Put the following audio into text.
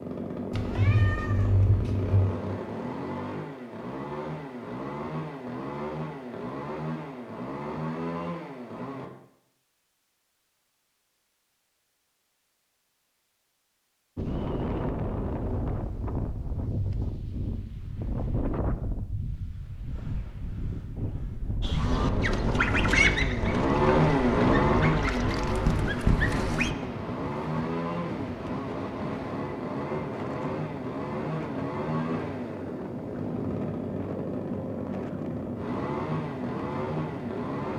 (no speech)